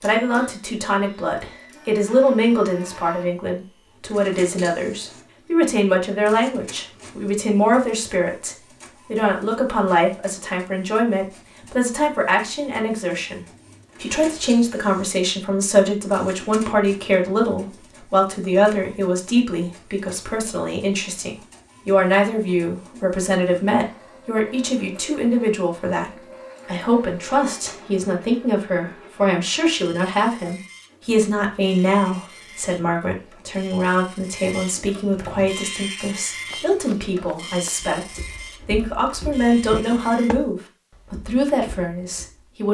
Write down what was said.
But I belong to Teutonic blood. It is little mingled in this part of England to what it is in others. We retain much of their language. We retain more of their spirit. We do not look upon life as a time for enjoyment, but as a time for action and exertion. If you try to change the conversation from the subject about which one party cared little, while to the other it was deeply, because personally, interesting, you are neither of you representative men. You are each of you too individual for that. I hope and trust he is not thinking of her, for I am sure she would not have him. He is not vain now, said Margaret, turning round from the table and speaking with quiet distinctness. Milton people, I suspect, think Oxford men don't know how to move. But through that furnace,